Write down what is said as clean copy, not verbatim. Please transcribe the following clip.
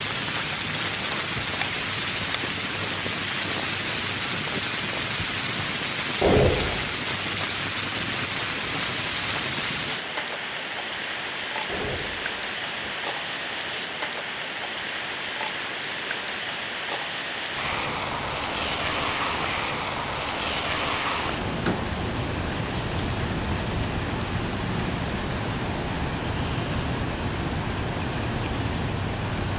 (no speech)